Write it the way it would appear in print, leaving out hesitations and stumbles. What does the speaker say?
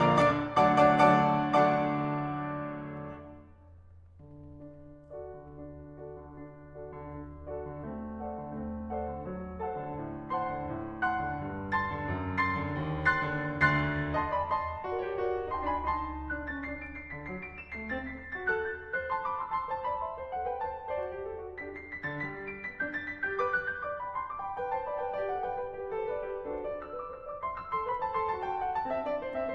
(no speech)